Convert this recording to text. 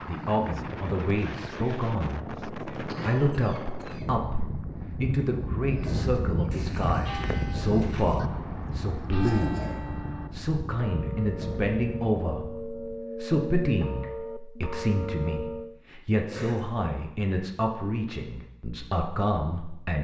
The ops on the waves were gone. I looked up, into the great circle of the sky, so far, so blue, so kind in its bending over, so pitying, it seemed to me, yet so high in its upreaching, are calm and